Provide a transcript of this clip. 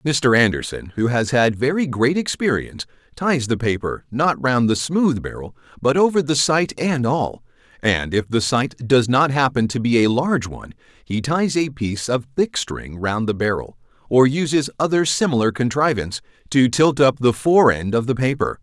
Mr. Anderson, who has had very great experience, ties the paper not round the smooth barrel, but over the sight and all, and if the sight does not happen to be a large one, he ties a piece of thick string round the barrel, or uses other similar contrivance to tilt up the fore end of the paper.